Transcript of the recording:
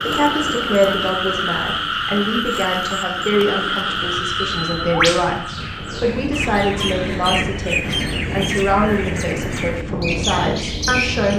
Happens to hear the dog was mad, and we began to have very uncomfortable suspicions that they were right. But we decided to make a last attempt and surrounded the place of hope from all sides, showing